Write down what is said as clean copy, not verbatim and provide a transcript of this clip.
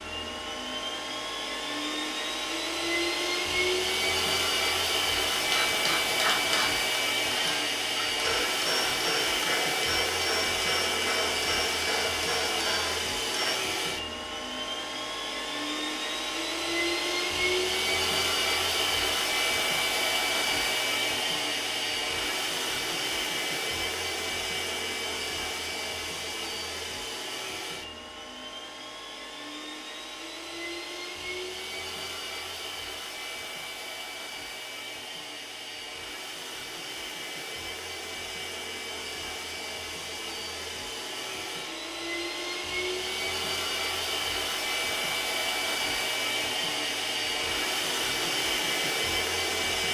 (no speech)